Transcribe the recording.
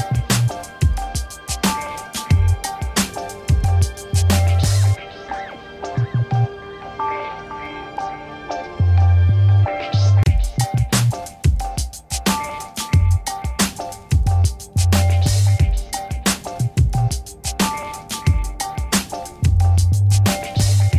(no speech)